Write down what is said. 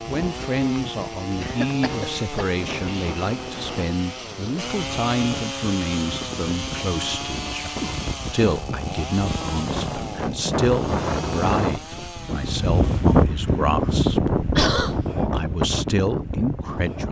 When friends are on the eve of separation, they like to spend the little time that remains to them close to each other. Still I did not answer, and still I writhed myself from his grasp. I was still incredulous.